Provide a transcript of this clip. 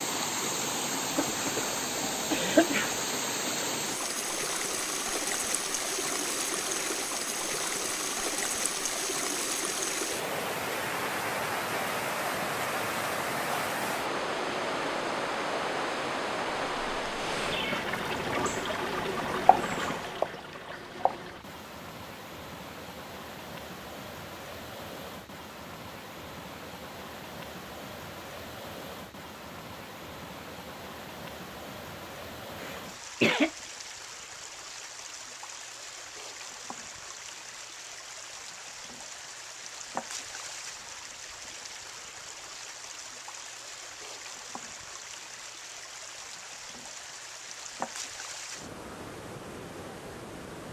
(no speech)